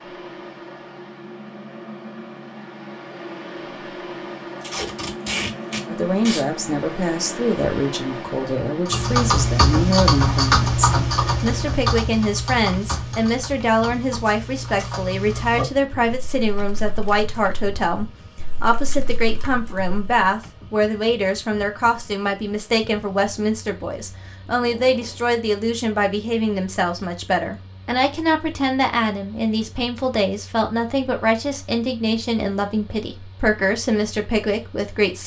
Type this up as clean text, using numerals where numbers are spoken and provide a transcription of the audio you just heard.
But the raindrops never pass through that region of cold air which freezes them in northern climates. Mr. Pickwick and his friends, and Mr. Dowler and his wife respectfully, retired to their private sitting rooms at the White Hart Hotel, opposite the great Pump Room, Bath, where the waiters, from their costume, might be mistaken for Westminster boys, only they destroyed the illusion by behaving themselves much better. And I cannot pretend that Adam, in these painful days, felt nothing but righteous indignation and loving pity. "Perker," said Mr. Pickwick, with great